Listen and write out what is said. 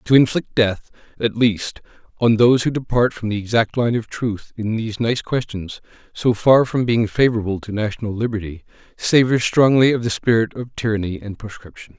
to inflict death, at least, on those who depart from the exact line of truth in these nice questions, so far from being favorable to national liberty, savors strongly of the spirit of tyranny and proscription.